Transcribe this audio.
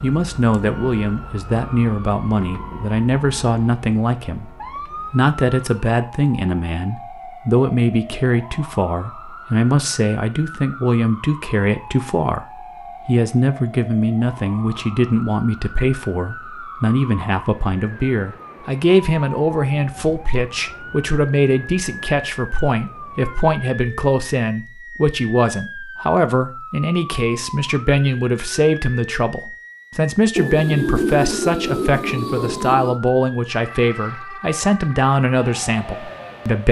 You must know that William is that near about money that I never saw nothing like him. Not that it's a bad thing in a man, though it may be carried too far, and I must say I do think William do carry it too far. He has never given me nothing which he didn't want me to pay for, not even half a pint of beer. I gave him an overhand full pitch, which would have made a decent catch for Point, if Point had been close in, which he wasn't. However, in any case, Mr. Benyon would have saved him the trouble. Since Mr. Benyon professed such affection for the style of bowling which I favored, I sent him down another sample.